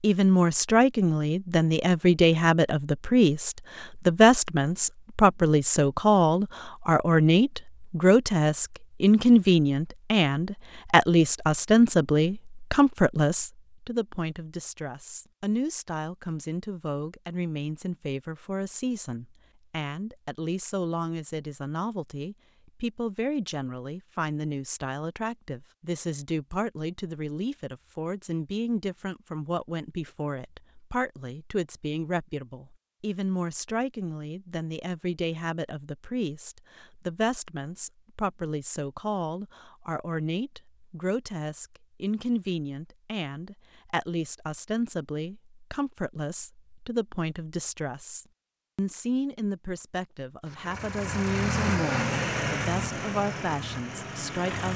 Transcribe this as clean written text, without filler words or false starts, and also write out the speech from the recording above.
Even more strikingly than the everyday habit of the priest, the vestments, properly so called, are ornate, grotesque, inconvenient, and, at least ostensibly, comfortless to the point of distress. A new style comes into vogue and remains in favor for a season, and, at least so long as it is a novelty, people very generally find the new style attractive. This is due partly to the relief it affords in being different from what went before it, partly to its being reputable. Even more strikingly than the everyday habit of the priest, the vestments, properly so called, are ornate, grotesque, inconvenient, and, at least ostensibly, comfortless to the point of distress. When seen in the perspective of half a dozen years or more, the best of our fashions strike us